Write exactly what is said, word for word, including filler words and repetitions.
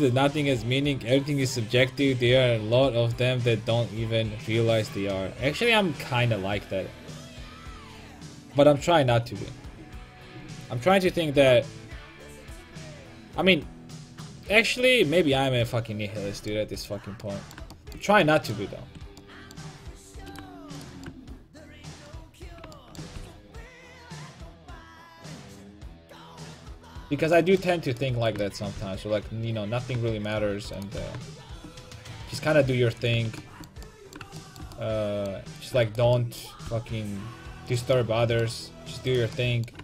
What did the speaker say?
Nothing has meaning, everything is subjective. There are a lot of them that don't even realize they are. Actually, I'm kinda like that. But I'm trying not to be. I'm trying to think that... I mean... Actually, maybe I'm a fucking nihilist, dude, at this fucking point. Try not to be, though. Because I do tend to think like that sometimes. So, like, you know, nothing really matters, and uh, just kind of do your thing. Uh, just like, don't fucking disturb others. Just do your thing.